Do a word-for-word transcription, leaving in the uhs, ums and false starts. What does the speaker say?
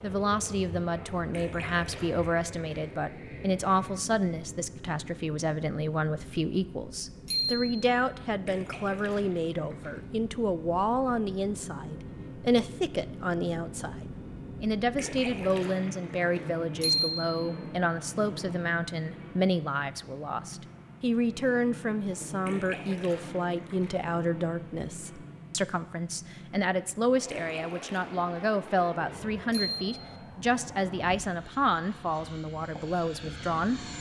The velocity of the mud torrent may perhaps be overestimated, but in its awful suddenness, this catastrophe was evidently one with few equals. The redoubt had been cleverly made over into a wall on the inside and a thicket on the outside. In the devastated lowlands and buried villages below and on the slopes of the mountain, many lives were lost. He returned from his somber eagle flight into outer darkness. Circumference, and at its lowest area, which not long ago fell about three hundred feet, just as the ice on a pond falls when the water below is withdrawn,